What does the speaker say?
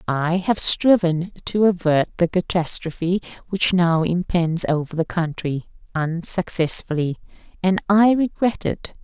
I have striven to avert the catastrophe which now impends over the country, unsuccessfully, and I regret it.